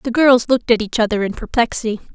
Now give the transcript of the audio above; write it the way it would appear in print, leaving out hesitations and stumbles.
The girls looked at each other in perplexity.